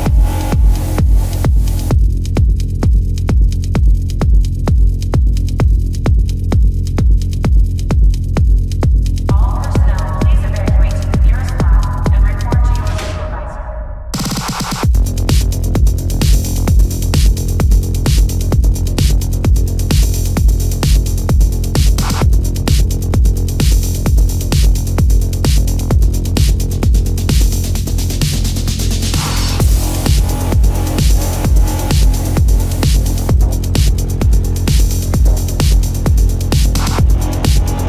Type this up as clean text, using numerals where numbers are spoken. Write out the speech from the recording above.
(no speech)